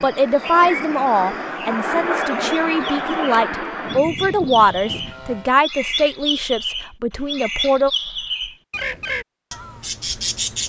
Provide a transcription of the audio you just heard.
but it defies them all and sends the cheery beacon light over the waters to guide the stately ships between the portal